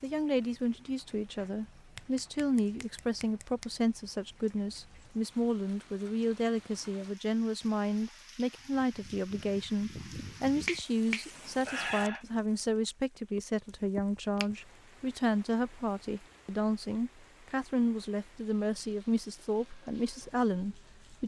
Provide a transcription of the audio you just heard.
The young ladies were introduced to each other, Miss Tilney expressing a proper sense of such goodness, Miss Morland with the real delicacy of a generous mind, making light of the obligation, and Mrs. Hughes, satisfied with having so respectably settled her young charge, returned to her party. Dancing, Catherine was left to the mercy of Mrs. Thorpe and Mrs. Allen, who